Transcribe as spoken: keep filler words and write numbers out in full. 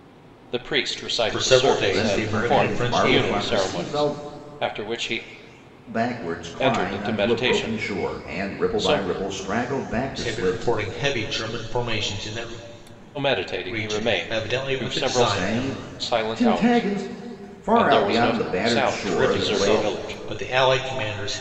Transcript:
The priest recites the service and performed the funeral ceremonies, after which he backwards entered into meditation. Shore, and ripple so, by ripple straggled back to slip. Reporting heavy German formations in that meditating region. He remained evidently through several silent hours, far out beyond the battered shore of the village. But the Allied commanders